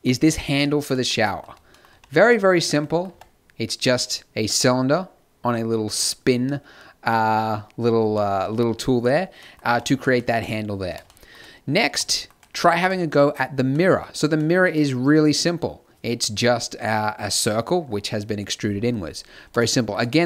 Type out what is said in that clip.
is this handle for the shower. Very, very simple. It's just a cylinder on a little spin, little tool there to create that handle there. Next, try having a go at the mirror. So the mirror is really simple. It's just a circle which has been extruded inwards. Very simple. Again,